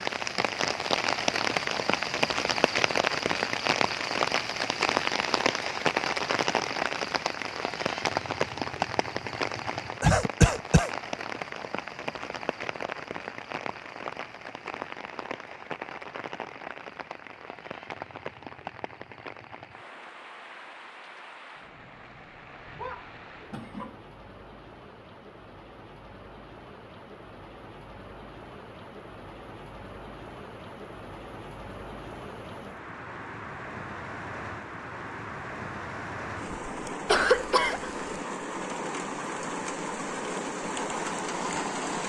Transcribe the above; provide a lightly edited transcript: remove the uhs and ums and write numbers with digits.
(no speech)